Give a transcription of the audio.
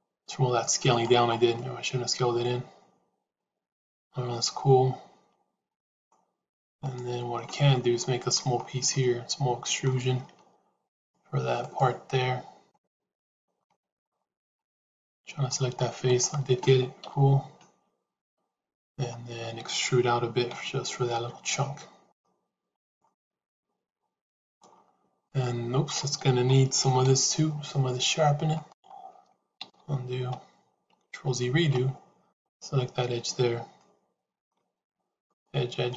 From all that scaling down I did. I shouldn't have scaled it in. That's cool. And then what I can do is make a small piece here, small extrusion for that part there. Trying to select that face. I did get it. Cool. And then extrude out a bit just for that little chunk. And oops, it's gonna need some of this too, some of the sharpening. Undo, Control Z redo, select that edge there. Edge,